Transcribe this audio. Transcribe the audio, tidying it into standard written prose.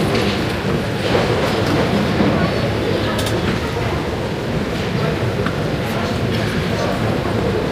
(no speech)